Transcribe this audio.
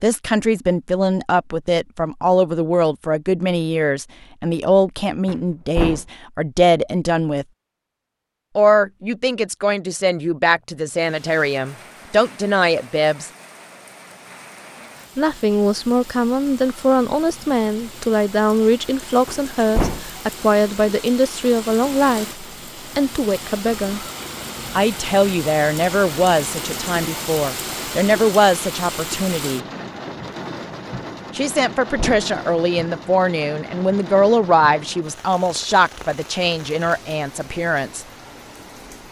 This country's been filling up with it from all over the world for a good many years, and the old Camp Meeting days are dead and done with. Or you think it's going to send you back to the sanitarium. Don't deny it, Bibbs. Nothing was more common than for an honest man to lie down rich in flocks and herds, acquired by the industry of a long life, and to wake a beggar. I tell you, there never was such a time before. There never was such opportunity. She sent for Patricia early in the forenoon, and when the girl arrived, she was almost shocked by the change in her aunt's appearance.